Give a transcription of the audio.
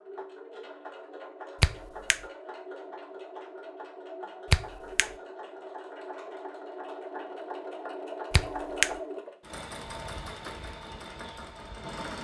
(no speech)